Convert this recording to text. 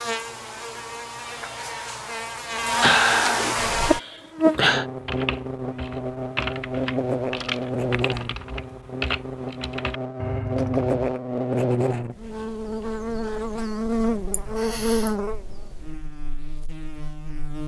(no speech)